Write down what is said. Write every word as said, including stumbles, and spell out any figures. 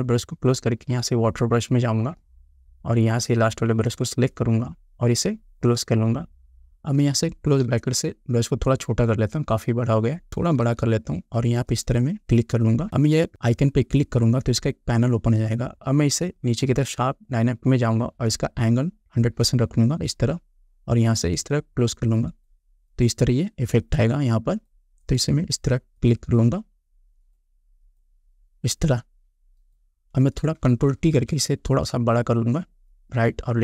Brush को close करके यहाँ से वाटर ब्रश में जाऊँगा और यहाँ से लास्ट वाले ब्रश को सिलेक्ट करूँगा और इसे क्लोज कर लूँगा। अब मैं यहाँ से क्लोज ब्रैकेट से ब्रश को थोड़ा छोटा कर लेता हूँ, काफ़ी बड़ा हो गया, थोड़ा बड़ा कर लेता हूँ और यहाँ पे इस तरह में क्लिक कर लूँगा। अब मैं ये आइकन पे क्लिक करूँगा तो इसका एक पैनल ओपन हो जाएगा। अब मैं इसे नीचे की तरफ शार्प डायनामिक में जाऊँगा और इसका एंगल हंड्रेड परसेंट रखूँगा इस तरह और यहाँ से इस तरह क्लोज कर लूँगा तो इस तरह ये इफेक्ट आएगा यहाँ पर। तो इसे मैं इस तरह क्लिक कर लूँगा इस तरह। अब मैं थोड़ा कंट्रोल टी करके इसे थोड़ा सा बड़ा कर लूँगा राइट और